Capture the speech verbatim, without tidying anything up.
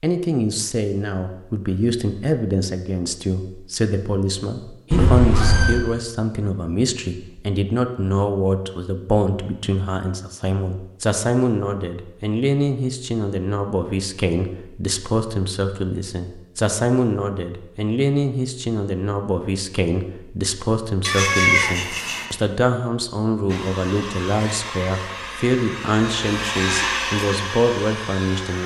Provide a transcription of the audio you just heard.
"Anything you say now would be used in evidence against you," said the policeman. He found Missus Gilroy something of a mystery and did not know what was the bond between her and Sir Simon. Sir Simon nodded and, leaning his chin on the knob of his cane, disposed himself to listen. Sir Simon nodded and, leaning his chin on the knob of his cane, disposed himself to listen. Mister Durham's own room overlooked a large square filled with ancient trees and was both well furnished and